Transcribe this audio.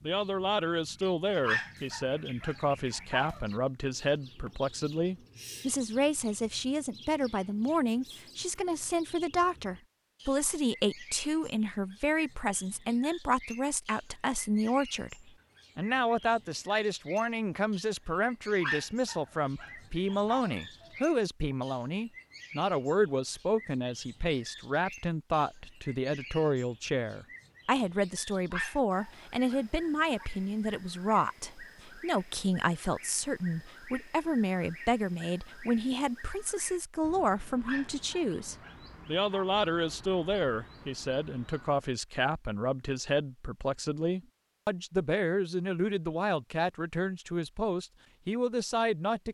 "The other ladder is still there," he said, and took off his cap and rubbed his head perplexedly. "Mrs. Ray says if she isn't better by the morning, she's going to send for the doctor." Felicity ate 2 in her very presence and then brought the rest out to us in the orchard. "And now without the slightest warning comes this peremptory dismissal from P. Maloney. Who is P. Maloney?" Not a word was spoken as he paced, wrapped in thought, to the editorial chair. I had read the story before, and it had been my opinion that it was rot. No king, I felt certain, would ever marry a beggar maid when he had princesses galore from whom to choose. "The other ladder is still there," he said, and took off his cap and rubbed his head perplexedly. "Dodged the bears and eluded the wildcat returns to his post, he will decide not to